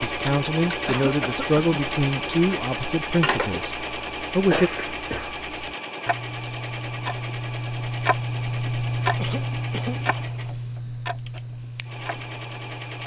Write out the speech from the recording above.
His countenance denoted the struggle between two opposite principles. A wicked...